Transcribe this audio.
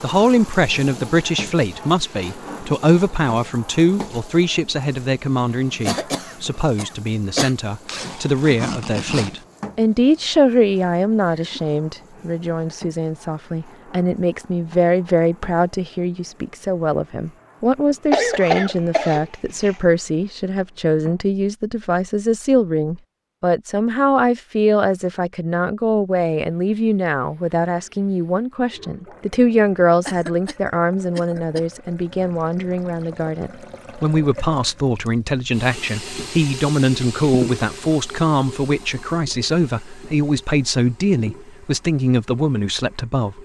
The whole impression of the British fleet must be to overpower from 2 or 3 ships ahead of their Commander-in-Chief, supposed to be in the centre, to the rear of their fleet. "Indeed, Cherie, I am not ashamed," rejoined Suzanne softly, "and it makes me very, very proud to hear you speak so well of him." What was there strange in the fact that Sir Percy should have chosen to use the device as a seal ring? "But somehow I feel as if I could not go away and leave you now without asking you one question." The 2 young girls had linked their arms in one another's and began wandering round the garden. When we were past thought or intelligent action, he dominant and cool, with that forced calm for which, a crisis over, he always paid so dearly, was thinking of the woman who slept above.